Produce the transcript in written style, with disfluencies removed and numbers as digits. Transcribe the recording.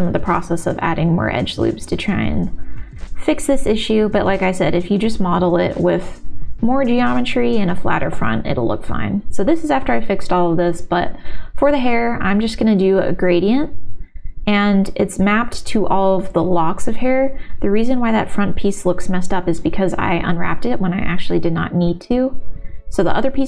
the process of adding more edge loops to try and fix this issue, but like I said, if you just model it with more geometry and a flatter front, it'll look fine. So this is after I fixed all of this, but for the hair, I'm just gonna do a gradient, and it's mapped to all of the locks of hair. The reason why that front piece looks messed up is because I unwrapped it when I actually did not need to. So the other piece